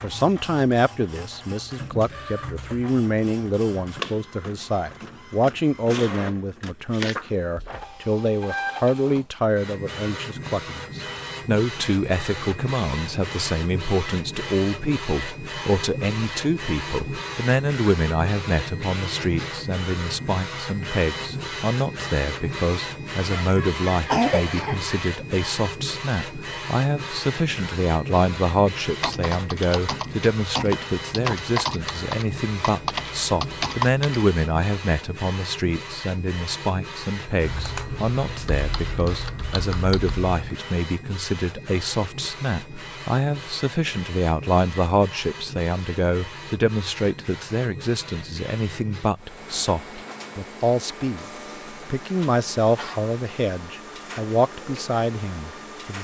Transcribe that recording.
For some time after this, Mrs. Gluck kept her 3 remaining little ones close to her side, watching over them with maternal care till they were heartily tired of her anxious cluckings. No 2 ethical commands have the same importance to all people, or to any 2 people. The men and women I have met upon the streets and in the spikes and pegs are not there because, as a mode of life, it may be considered a soft snap. I have sufficiently outlined the hardships they undergo to demonstrate that their existence is anything but soft. The men and women I have met upon the streets and in the spikes and pegs are not there because, as a mode of life, it may be considered a soft snap. I have sufficiently outlined the hardships they undergo to demonstrate that their existence is anything but soft. With all speed, picking myself out of the hedge, I walked beside him,